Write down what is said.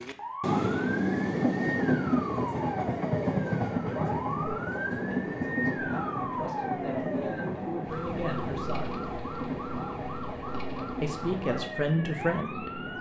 I speak as friend to friend.